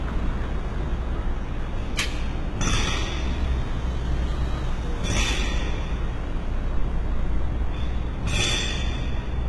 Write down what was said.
(no speech)